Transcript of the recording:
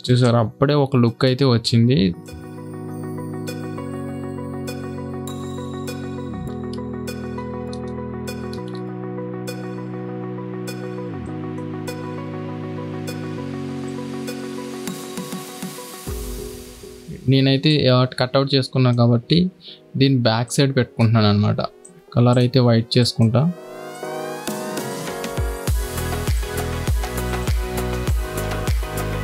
చూసారు అప్పుడే ఒక లుక్ అయితే వచ్చింది. నేనైతే కట్అవుట్ చేసుకున్నాను కాబట్టి దీని బ్యాక్ సైడ్ పెట్టుకుంటున్నాను అనమాట. కలర్ అయితే వైట్ చేసుకుంటా.